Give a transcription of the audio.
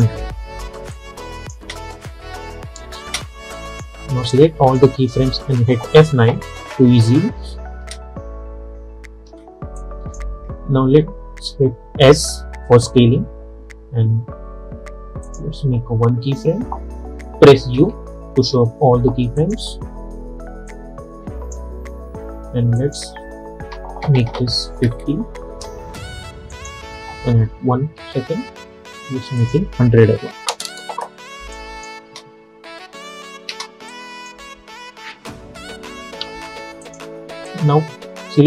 Now select all the keyframes and hit F9 to easy. Now let's hit S for scaling and let's make a one keyframe. Press U to show up all the keyframes and let's make this 50 and at 1 second let's make it 100 again. Now